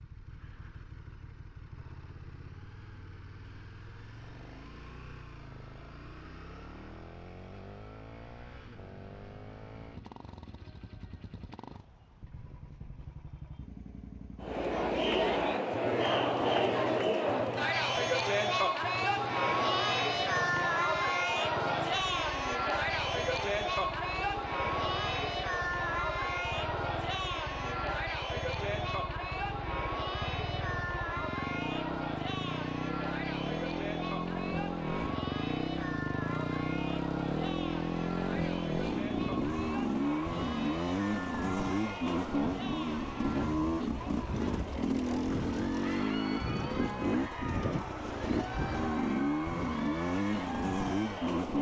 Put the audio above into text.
(no speech)